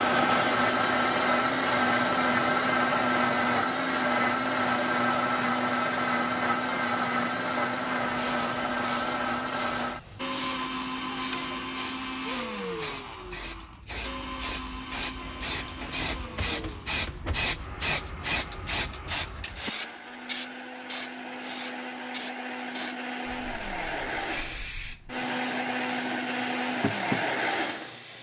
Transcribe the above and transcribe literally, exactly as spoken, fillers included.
(no speech)